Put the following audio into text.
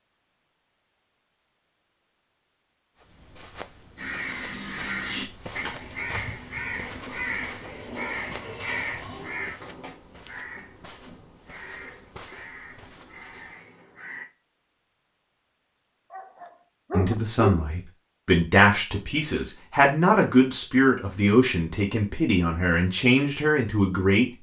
Into the sunlight, been dashed to pieces, had not a good spirit of the ocean taken pity on her and changed her into a great